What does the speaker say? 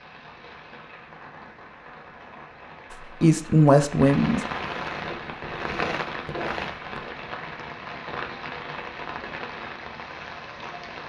East and west winds.